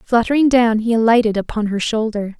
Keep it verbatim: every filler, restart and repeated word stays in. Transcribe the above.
Fluttering down, he alighted upon her shoulder.